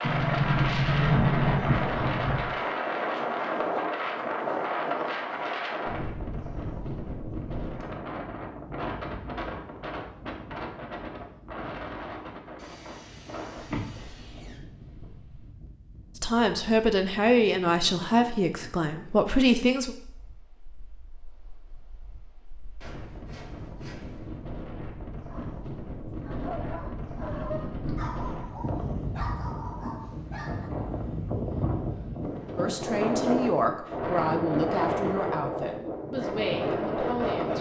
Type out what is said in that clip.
Times Herbert and Harry and I shall have," he exclaimed. "What pretty things First train to New York, where I will look after your outfit." Was Wade, Napoleon's